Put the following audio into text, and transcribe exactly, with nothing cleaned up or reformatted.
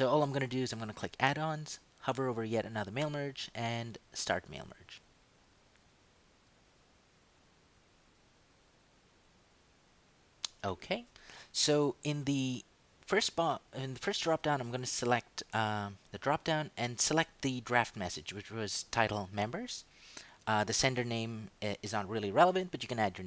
So all I'm going to do is I'm going to click Add-ons, hover over yet another mail merge, and start mail merge. Okay, so in the first bar, in the first drop down, I'm going to select um, the drop down and select the draft message, which was title members. Uh, the sender name uh, is not really relevant, but you can add your